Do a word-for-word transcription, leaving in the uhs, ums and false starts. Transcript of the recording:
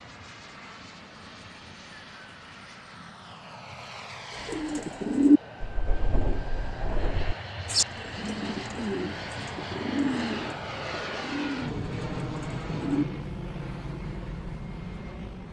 (no speech)